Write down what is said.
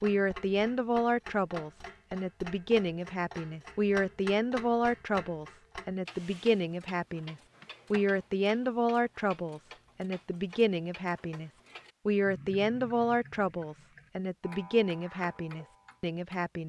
We are at the end of all our troubles and at the beginning of happiness. We are at the end of all our troubles and at the beginning of happiness. We are at the end of all our troubles and at the beginning of happiness. We are at the end of all our troubles and at the beginning of happiness.